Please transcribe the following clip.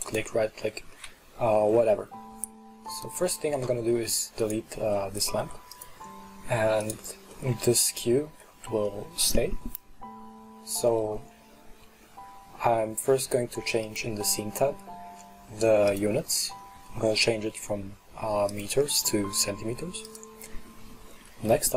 click, right click, whatever. So first thing I'm gonna do is delete this lamp, and this cube will stay. So I'm first going to change in the scene tab the units. I'm going to change it from meters to centimeters. Next